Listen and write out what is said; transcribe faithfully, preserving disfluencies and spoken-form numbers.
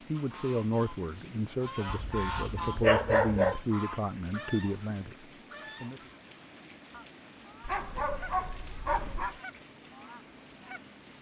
he would sail northward in search of the strait that was supposed to lead through the continent to the Atlantic.